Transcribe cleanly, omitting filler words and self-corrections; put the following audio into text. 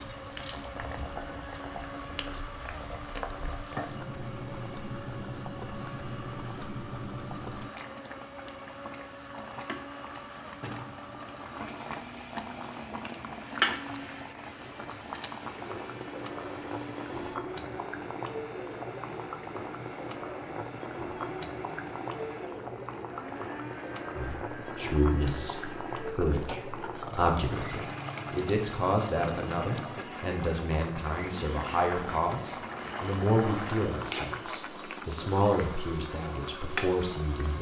Shrewdness, courage, obstinacy. Is its cause that of another? And does mankind serve a higher cause? And the more we feel ourselves, the smaller appears that which before seemed